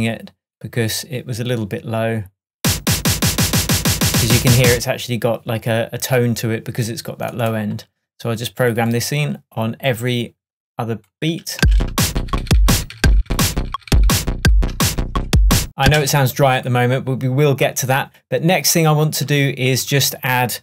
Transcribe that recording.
it because it was a little bit low. As you can hear, it's actually got like a tone to it because it's got that low end. So I'll just program this in on every other beat. I know it sounds dry at the moment, but we will get to that. But next thing I want to do is just add